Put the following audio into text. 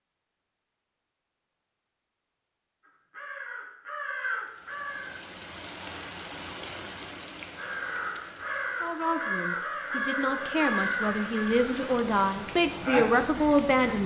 Rosalind, who did not care much whether he lived or died, begged the irreparable abandonment